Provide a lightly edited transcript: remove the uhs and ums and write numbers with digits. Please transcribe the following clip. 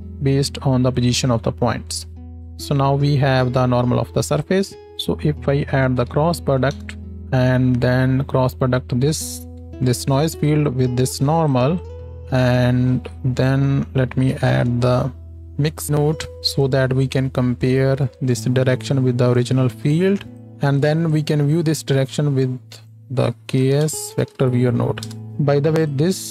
based on the position of the points. So now we have the normal of the surface. So if I add the cross product and then cross product this noise field with this normal, and then let me add the mix node so that we can compare this direction with the original field, and then we can view this direction with the KS vector viewer node. By the way, this